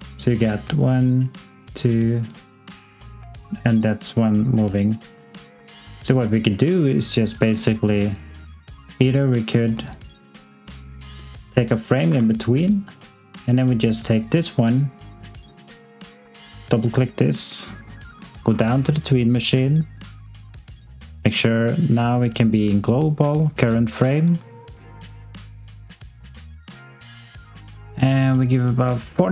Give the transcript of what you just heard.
So you get 1, 2, and that's 1 moving. So what we could do is just basically either we could take a frame in between, and then we just take this one, double click this, go down to the tween machine, make sure now it can be in global current frame, and we give about 40